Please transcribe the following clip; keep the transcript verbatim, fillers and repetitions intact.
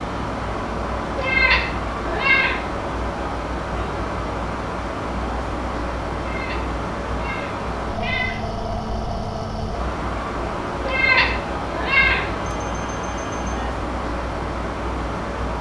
(no speech)